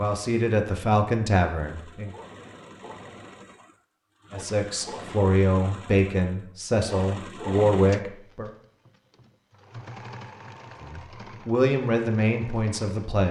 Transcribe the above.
while seated at the Falcon Tavern in Essex, Florio, Bacon, Cecil, Warwick. William read the main points of the pledge.